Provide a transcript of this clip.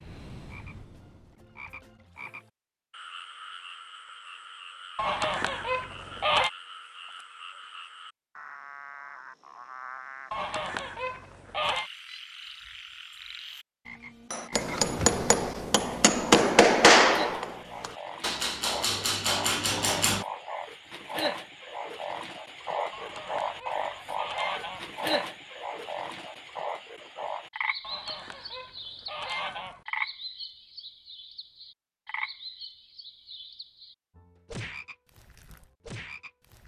(no speech)